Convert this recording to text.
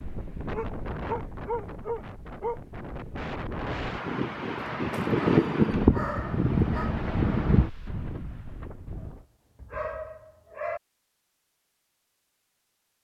(no speech)